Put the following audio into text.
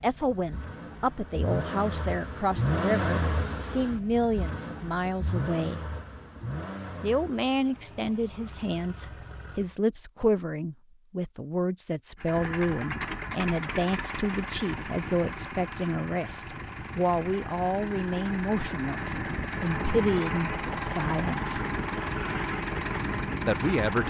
Ethelwyn, up at the old house there across the river, seemed millions of miles away. The old man extended his hands, his lips quivering with the words that spelled ruin, and advanced to the Chief as though expecting arrest, while we all remained motionless in pitying silence. That we advertise